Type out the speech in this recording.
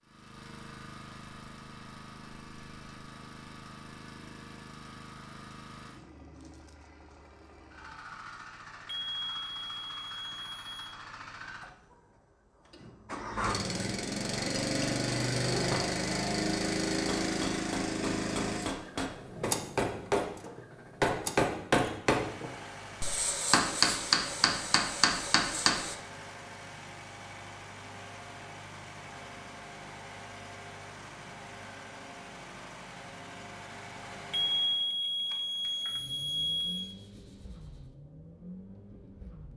(no speech)